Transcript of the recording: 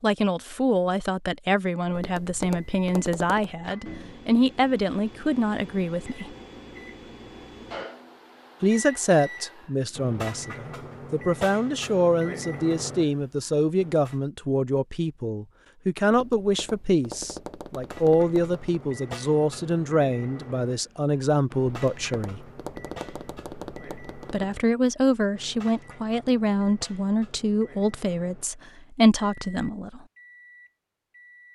Like an old fool, I thought that everyone would have the same opinions as I had, and he evidently could not agree with me. Please accept, Mr. Ambassador, the profound assurance of the esteem of the Soviet government toward your people, who cannot but wish for peace, like all the other peoples exhausted and drained by this unexampled butchery. But after it was over, she went quietly round to one or two old favorites and talked to them a little.